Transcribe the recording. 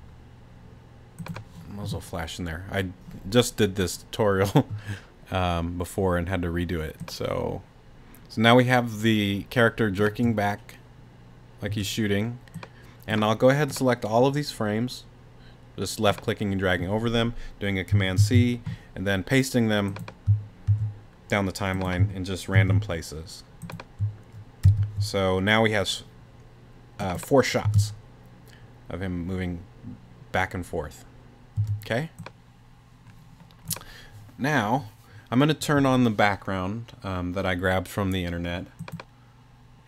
muzzle flash in there. I just did this tutorial before and had to redo it. So now we have the character jerking back like he's shooting. And I'll go ahead and select all of these frames, just left clicking and dragging over them, doing a Command C, and then pasting them down the timeline in just random places. So now we have 4 shots of him moving back and forth. Okay. Now I'm going to turn on the background that I grabbed from the internet.